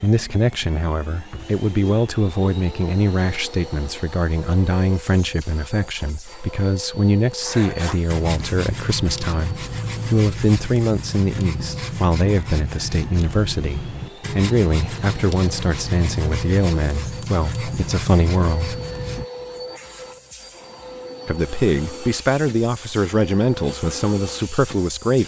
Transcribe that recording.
In this connection, however, it would be well to avoid making any rash statements regarding undying friendship and affection, because when you next see Eddie or Walter at Christmas time, you will have been 3 months in the East, while they have been at the State University. And really, after one starts dancing with Yale men, well, it's a funny world. Of the pig, bespattered the officers' regimentals with some of the superfluous gravy